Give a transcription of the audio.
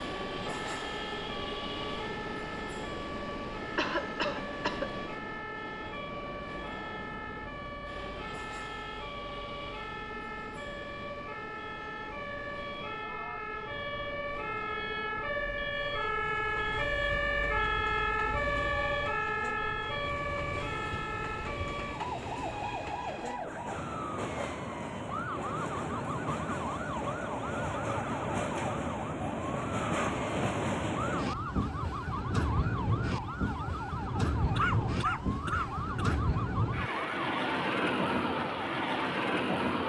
(no speech)